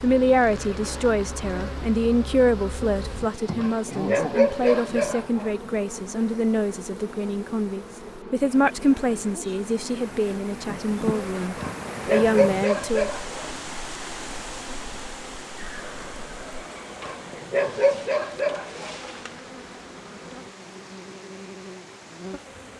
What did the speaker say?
Familiarity destroys terror, and the incurable flirt fluttered her muslins and played off her second-rate graces under the noses of the grinning convicts, with as much complacency as if she had been in a Chatham ballroom. A young man of two...